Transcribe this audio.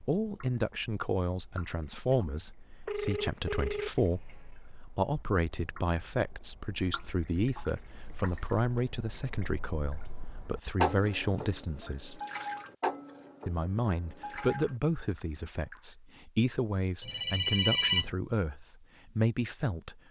All induction coils and transformers, see chapter 24, are operated by effects produced through the ether from the primary to the secondary coil, but through very short distances. In my mind, but that both of these effects, ether waves and conduction through Earth, may be felt